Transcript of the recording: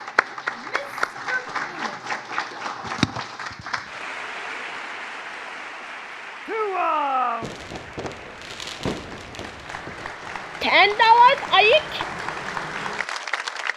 $10 are you